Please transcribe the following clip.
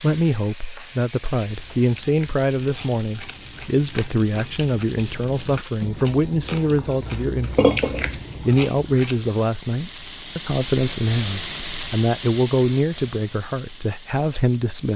Let me hope that the insane pride of this morning, is but the reaction of your internal suffering from witnessing the results of your influence in the outrages of last night. Your confidence in him, and that it will go near to break her heart to have him dismissed